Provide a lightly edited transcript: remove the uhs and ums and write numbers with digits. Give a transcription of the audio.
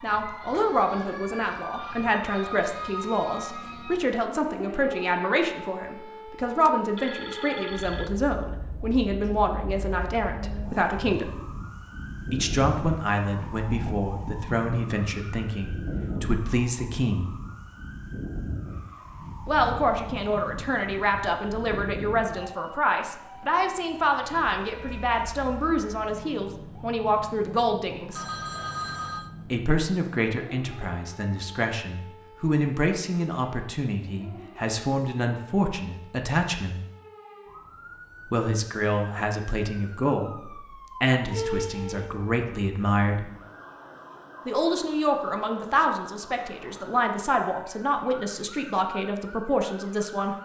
Now, although Robin Hood was an outlaw, and had transgressed the king's laws, Richard held something approaching admiration for him, because Robin's adventures greatly resembled his own, when he had been wandering as a knight errant, without a kingdom. Each dropped one island when before the throne he ventured, thinking 'twould please the king. Well, of course you can't order eternity wrapped up and delivered at your residence for a price, but I have seen Father Time get pretty bad stone bruises on his heels when he walks through the gold diggings. A person of greater enterprise than discretion, who in embracing an opportunity has formed an unfortunate attachment. Well, his grill has a plating of gold, and his twistings are greatly admired. The oldest New Yorker among the thousands of spectators that lined the sidewalks had not witnessed a street blockade of the proportions of this one.